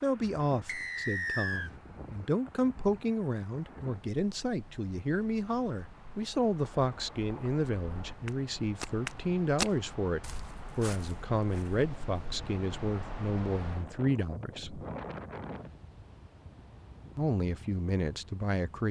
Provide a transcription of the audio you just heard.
"Now be off," said Tom, "and don't come poking around or get in sight till you hear me holler." We sold the fox skin in the village and received $13 for it, whereas a common red fox skin is worth no more than $3. Only a few minutes to buy a crate